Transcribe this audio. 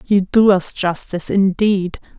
You do us justice indeed,